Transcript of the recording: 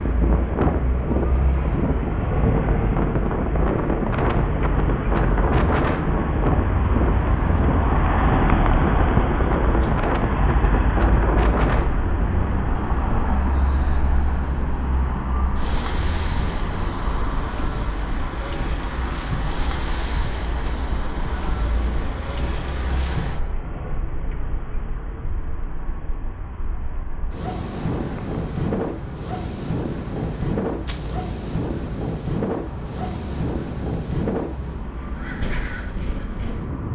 (no speech)